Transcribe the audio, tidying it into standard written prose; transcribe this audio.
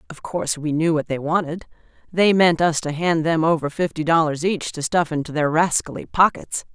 Of course, we knew what they wanted. They meant us to hand them over $50 each to stuff into their rascally pockets.